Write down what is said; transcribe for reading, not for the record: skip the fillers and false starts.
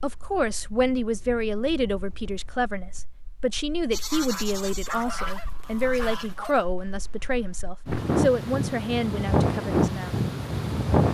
Of course, Wendy was very elated over Peter's cleverness, but she knew that he would be elated also, and very likely crow and thus betray himself. So at once her hand went out to cover his mouth.